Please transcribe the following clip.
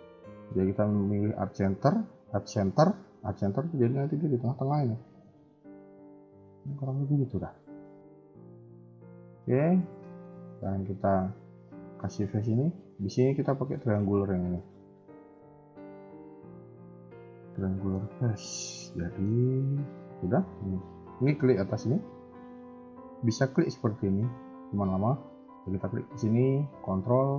Jadi kita memilih Art Center jadi nanti dia di tengah-tengah ini. Kurang lebih gitu dah. Oke, dan kita kasih face ini. Di sini kita pakai triangular yang ini, triangular face. Jadi sudah. Ini klik atas ini, bisa klik seperti ini teman-teman. Kita klik di sini, kontrol,